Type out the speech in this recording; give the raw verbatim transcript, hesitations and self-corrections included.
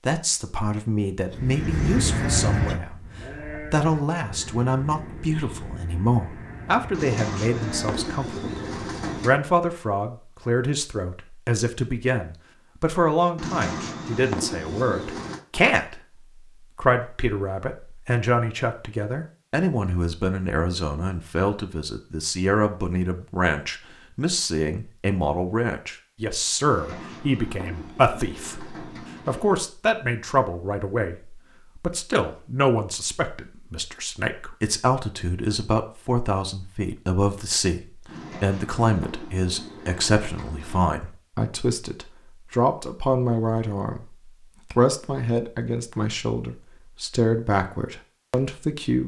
That's the part of me that may be useful somewhere, that'll last when I'm not beautiful anymore. After they had made themselves comfortable, Grandfather Frog cleared his throat as if to begin, but for a long time he didn't say a word. "Can't!" cried Peter Rabbit and Johnny Chuck together. Anyone who has been in Arizona and failed to visit the Sierra Bonita Ranch missed seeing a model ranch. Yes, sir, he became a thief. Of course, that made trouble right away, but still no one suspected Mister Snake. Its altitude is about four thousand feet above the sea, and the climate is exceptionally fine. I twisted, dropped upon my right arm, thrust my head against my shoulder, stared backward, in front of the cube,